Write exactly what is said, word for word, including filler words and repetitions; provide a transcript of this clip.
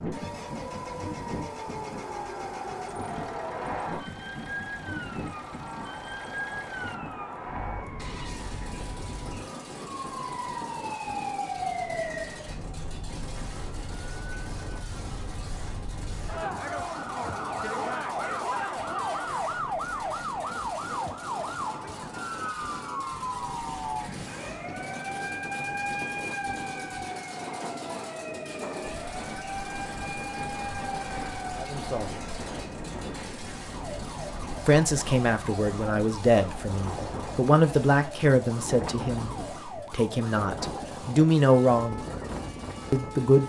Francis came afterward when I was dead for me, but one of the black cherubim said to him, "Take him not, do me no wrong. The good